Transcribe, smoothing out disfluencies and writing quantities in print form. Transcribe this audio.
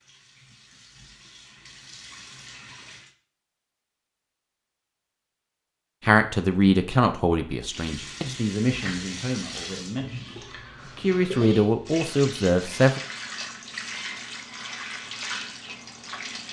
Character the reader cannot wholly be a stranger. These omissions in Homer already mentioned. Curious reader will also observe several